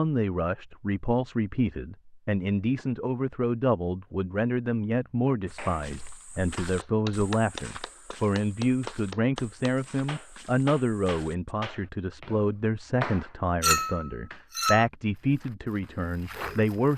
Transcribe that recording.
On they rushed, repulse repeated, an indecent overthrow doubled would render them yet more despised, and to their foes a laughter. For in view stood rank of seraphim, another row in posture to explode their second tire of thunder. Back defeated to return, they were